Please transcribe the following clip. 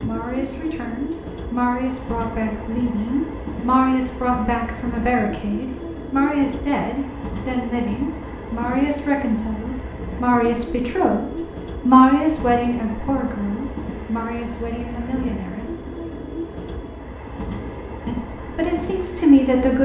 Marius returned. Marius brought back living. Marius brought back from a barricade. Marius dead, then living. Marius reconciled. Marius betrothed. Marius wedding a poor girl. Marius wedding a millionairess. But it seems to me that the good